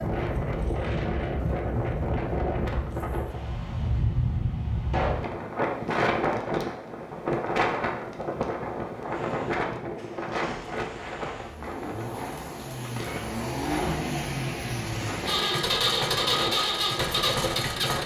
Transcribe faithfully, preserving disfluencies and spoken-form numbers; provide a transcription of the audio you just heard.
(no speech)